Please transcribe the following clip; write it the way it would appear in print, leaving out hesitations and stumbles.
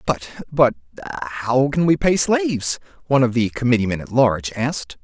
But how can we pay slaves? One of the committeemen at large asked.